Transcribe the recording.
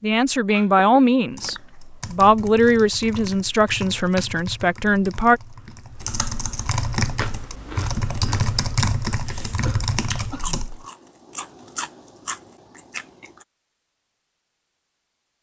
The answer being by all means. Bob Glittery received his instructions from Mr. Inspector and departed.